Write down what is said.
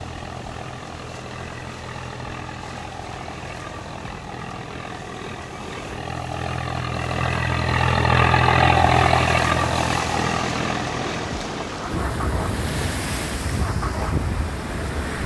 (no speech)